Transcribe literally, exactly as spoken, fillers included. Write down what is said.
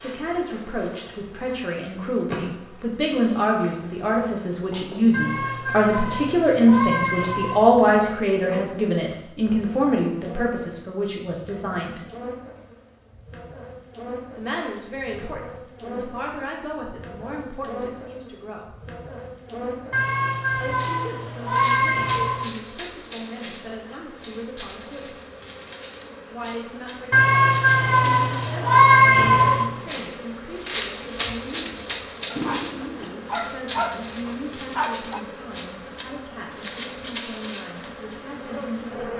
The cat is reproached with treachery and cruelty, but Bigland argues that the artifices which it uses are the particular instincts which the all-wise Creator has given it, in conformity with the purposes for which it was designed. The matter is very important, and the farther I go with it, the more important it seems to grow. As Bigland's fruits intended it in his purposeful manner that an amnesty was upon foot. Why did he not break it off? He would establish an important period, increase the risk of being renewed. Indeed, it says that, in the New Testament time, had a cat in sixteen twenty-nine, which had been in his possession